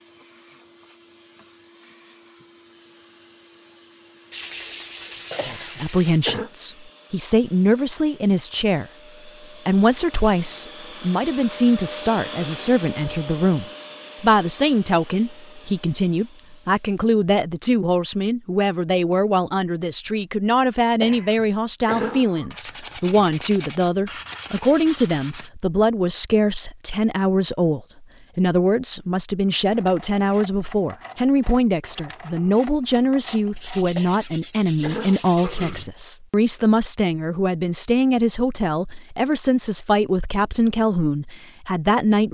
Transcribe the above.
Apprehensions. He sate nervously in his chair, and once or twice might have been seen to start as a servant entered the room. "By the same token," he continued, "I conclude that the two horsemen, whoever they were while under this tree, could not have had any very hostile feelings, the one to the other. According to them, the blood was scarce 10 hours old. In other words, must have been shed about 10 hours before. Henry Poindexter, the noble, generous youth who had not an enemy in all Texas. Maurice the mustanger, who had been staying at his hotel ever since his fight with Captain Calhoun, had that night